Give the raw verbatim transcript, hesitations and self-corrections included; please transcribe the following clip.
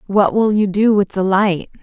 What will you do with the light?